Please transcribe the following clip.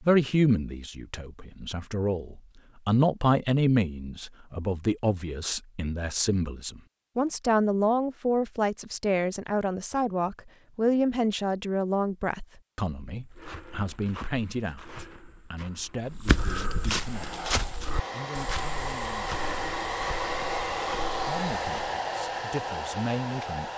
Very human, these utopians, after all, and not by any means above the obvious in their symbolism. Once down the long 4 flights of stairs and out on the sidewalk, William Henshaw drew a long breath. Economy has been painted out, and instead we read economics. One differs mainly from